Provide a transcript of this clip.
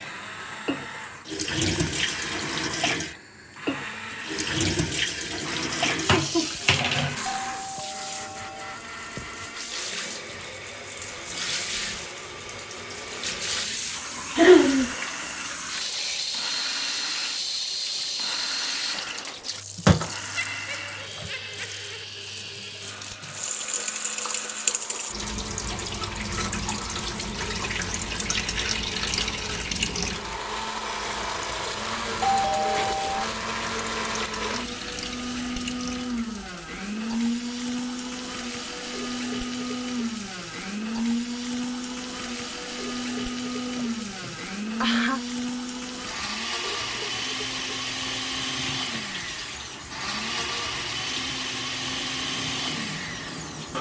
(no speech)